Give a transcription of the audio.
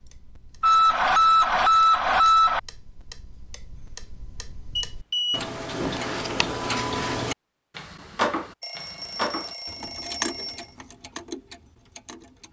(no speech)